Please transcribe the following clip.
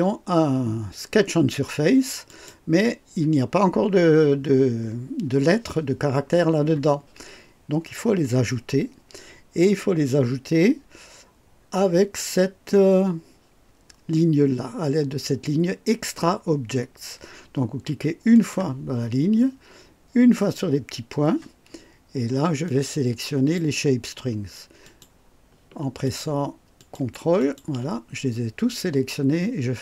Un sketch on surface, mais il n'y a pas encore de lettres, de caractères là-dedans. Donc il faut les ajouter, et il faut les ajouter avec cette ligne-là, à l'aide de cette ligne Extra Objects. Donc vous cliquez une fois dans la ligne, une fois sur les petits points, et là je vais sélectionner les shape strings. En pressant CTRL, voilà, je les ai tous sélectionnés et je